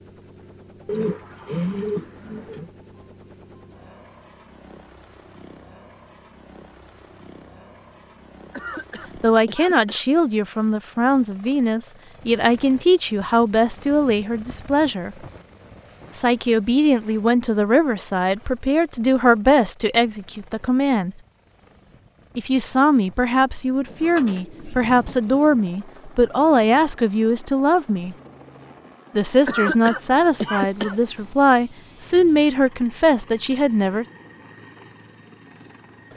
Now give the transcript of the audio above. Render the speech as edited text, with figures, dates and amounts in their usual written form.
Though I cannot shield you from the frowns of Venus, yet I can teach you how best to allay her displeasure." Psyche obediently went to the riverside, prepared to do her best to execute the command. "If you saw me, perhaps you would fear me, perhaps adore me, but all I ask of you is to love me." The sisters, not satisfied with this reply, soon made her confess that she had never